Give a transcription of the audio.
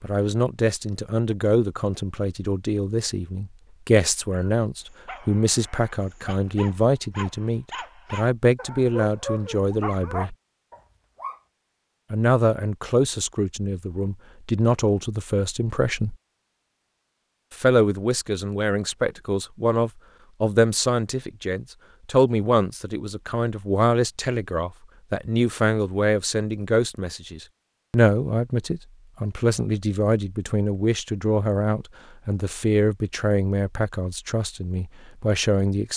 But I was not destined to undergo the contemplated ordeal this evening. Guests were announced, whom Mrs. Packard kindly invited me to meet, but I begged to be allowed to enjoy the library. Another and closer scrutiny of the room did not alter the first impression. A fellow with whiskers and wearing spectacles, one of them scientific gents, told me once that it was a kind of wireless telegraph, that newfangled way of sending ghost messages. No, I admitted, unpleasantly divided between a wish to draw her out and the fear of betraying Mayor Packard's trust in me by showing the